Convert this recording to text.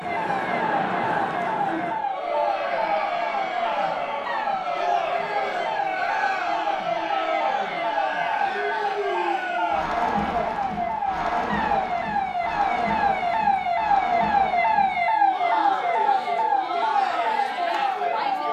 (no speech)